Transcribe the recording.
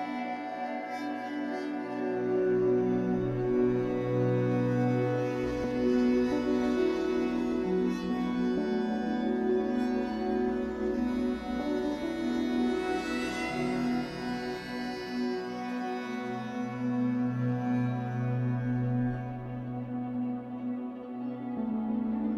(no speech)